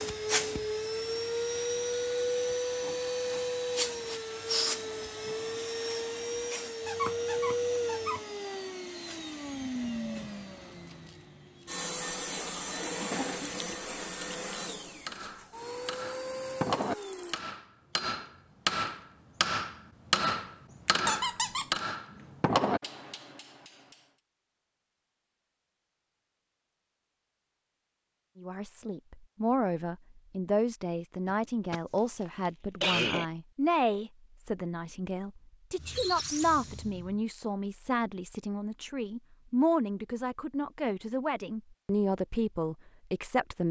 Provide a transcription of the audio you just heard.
You are asleep. Moreover, in those days the nightingale also had but one eye. "Nay," said the nightingale, "did you not laugh at me when you saw me sadly sitting on the tree, mourning because I could not go to the wedding?" Any other people, except the